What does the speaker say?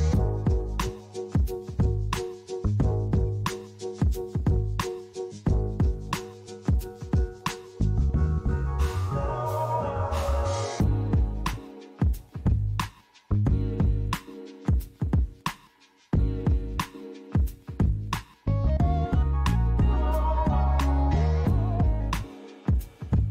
(no speech)